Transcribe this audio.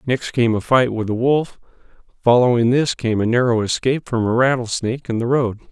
Next came a fight with a wolf. Following this came a narrow escape from a rattlesnake in the road.